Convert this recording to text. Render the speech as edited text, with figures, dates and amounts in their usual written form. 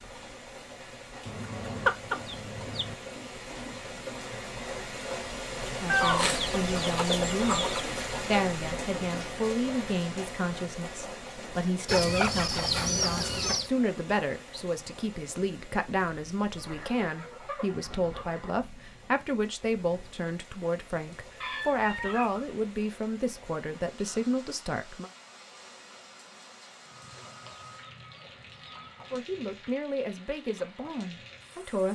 Daria had now fully regained his consciousness, but he still lay helpless and exhausted. Sooner the better, so as to keep his lead cut down as much as we can, he was told by Bluff, after which they both turned toward Frank, for after all it would be from this quarter that the signal to start. For he looked nearly as big as a bomb. I tore